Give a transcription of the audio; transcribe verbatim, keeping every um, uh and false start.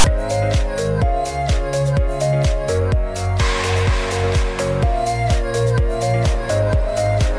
(no speech)